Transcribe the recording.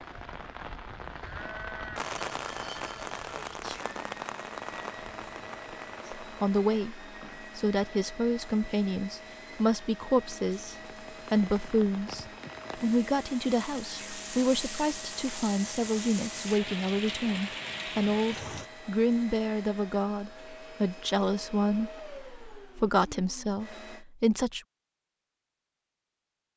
on the way, so that his first companions must be corpses and buffoons. When we got into the house, we were surprised to find several eunuchs waiting our return. An old, grim beard of a god, a jealous one, forgot himself in such